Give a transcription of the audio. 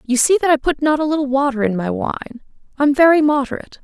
You see that I put not a little water in my wine. I'm very moderate.